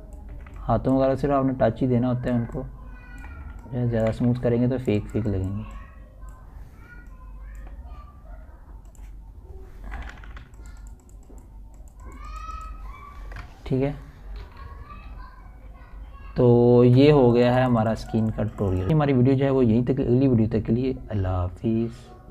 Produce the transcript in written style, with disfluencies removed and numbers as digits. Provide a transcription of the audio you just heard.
हाथों वगैरह सिर्फ आपने टच ही देना होता है उनको, ज़्यादा स्मूथ करेंगे तो फेक लगेंगे। ठीक है, तो ये हो गया है हमारा स्किन का ट्यूटोरियल। हमारी वीडियो जो है वो यहीं तक, अगली वीडियो तक के लिए अल्लाह हाफिज़।